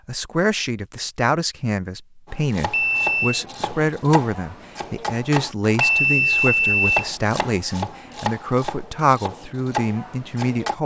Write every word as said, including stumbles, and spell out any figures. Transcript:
A square sheet of the stoutest canvas, painted, was spread over them, the edges laced to the swifter with the stout lacing, and the crowfoot toggled through the intermediate